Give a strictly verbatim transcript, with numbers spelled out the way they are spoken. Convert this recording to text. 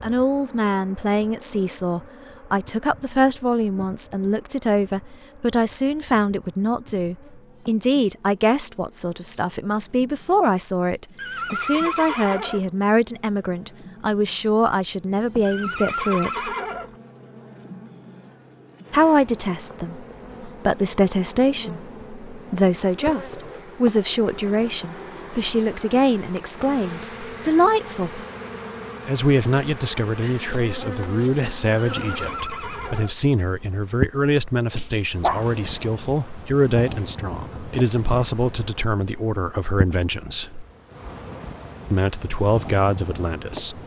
An old man playing at seesaw. I took up the first volume once and looked it over, but I soon found it would not do. Indeed, I guessed what sort of stuff it must be before I saw it. As soon as I heard she had married an emigrant, I was sure I should never be able to get through it. How I detest them! But this detestation, though so just, was of short duration, for she looked again and exclaimed, "Delightful!" As we have not yet discovered any trace of the rude, savage Egypt, but have seen her in her very earliest manifestations already skillful, erudite, and strong, it is impossible to determine the order of her inventions. Met the twelve gods of Atlantis.